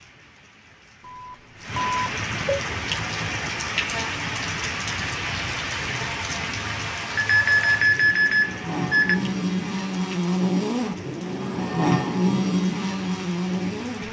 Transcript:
(no speech)